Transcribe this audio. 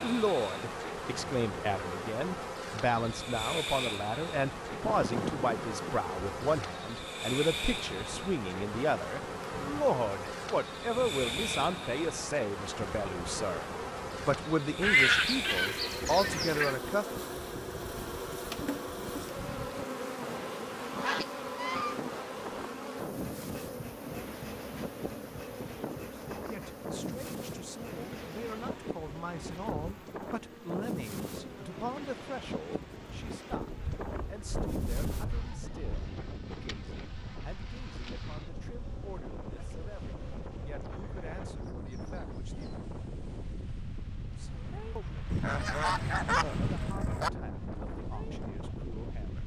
Lord! Exclaimed Adam again, balanced now upon the ladder and pausing to wipe his brow with one hand and with a picture swinging in the other. Lord, whatever will Miss Anthea say, Mr. Bellew, sir? But would the English people, altogether unaccustomed... Yet, strange to say, they are not called mice at all, but lemmings. Upon the threshold, she stopped, and stood there utterly still, gazing upon the trim orderliness of everything. Yet who could answer for the effect which the hobbit tapped of the auctioneer's cruel hammer.